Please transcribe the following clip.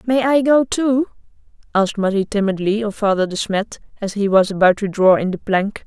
"May I go too?" asked Marie timidly of Father De Smet as he was about to draw in the plank.